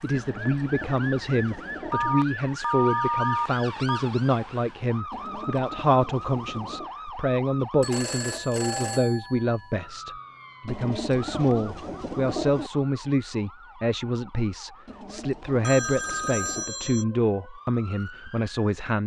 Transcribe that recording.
It is that we become as him, that we henceforward become foul things of the night like him, without heart or conscience, preying on the bodies and the souls of those we love best. We become so small, we ourselves saw Miss Lucy, ere she was at peace, slip through a hairbreadth space at the tomb door, humming him when I saw his hand